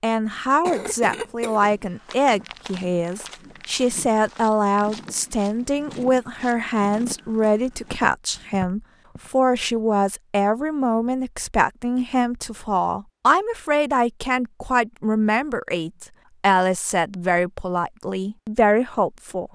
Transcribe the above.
And how exactly like an egg he is, she said aloud, standing with her hands ready to catch him, for she was every moment expecting him to fall. "I'm afraid I can't quite remember it," Alice said very politely, very hopeful.